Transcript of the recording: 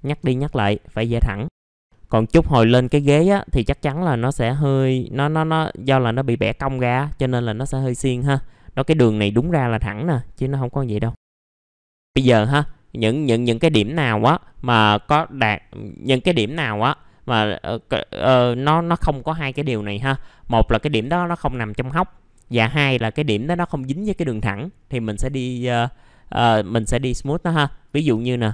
nhắc đi nhắc lại, phải về thẳng. Còn chút hồi lên cái ghế á, thì chắc chắn là nó sẽ hơi, nó do là nó bị bẻ cong ra, cho nên là nó sẽ hơi xiên ha. Đó, cái đường này đúng ra là thẳng nè, chứ nó không có vậy đâu. Bây giờ ha, những cái điểm nào á mà có đạt, những cái điểm nào á mà nó không có hai cái điều này ha. Một là cái điểm đó nó không nằm trong hốc, và hai là cái điểm đó nó không dính với cái đường thẳng, thì mình sẽ đi smooth đó ha. Ví dụ như nè,